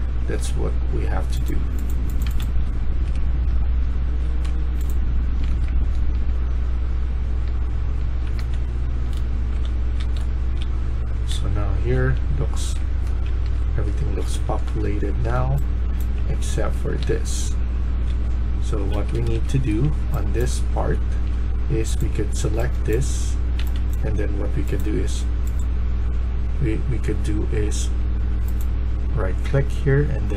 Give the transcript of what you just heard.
That's what we have to do. So now here everything looks populated now except for this. So what we need to do on this part is we could select this, and then what we could do is we could do is right click here and then